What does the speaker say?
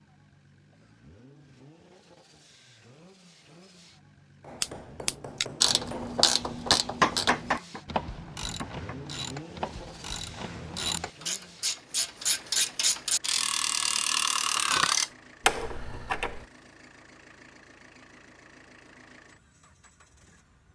(no speech)